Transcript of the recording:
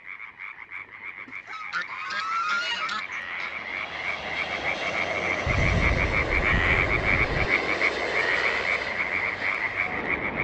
(no speech)